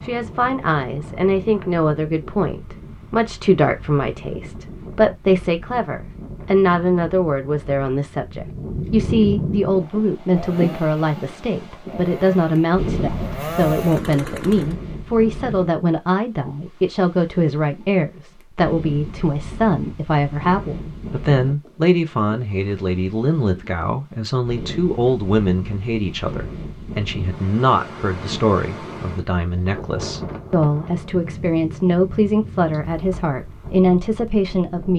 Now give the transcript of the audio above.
She has fine eyes, and I think no other good point. Much too dark for my taste. But they say clever, and not another word was there on this subject. You see, the old brute meant to leave her a life estate, but it does not amount to that, so it won't benefit me, for he settled that when I die, it shall go to his right heirs. That will be to my son, if I ever have one. But then, Lady Fawn hated Lady Linlithgow, as only two old women can hate each other, and she had not heard the story of the diamond necklace. So as to experience no pleasing flutter at his heart, in anticipation of me